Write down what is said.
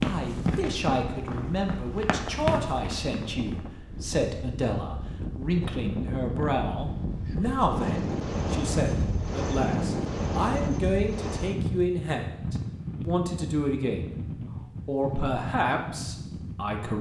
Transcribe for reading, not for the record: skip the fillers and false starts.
I wish I could remember which chart I sent you, said Adela, wrinkling her brow. Now then, she said at last, I'm going to take you in hand. Wanted to do it again. Or perhaps I correct.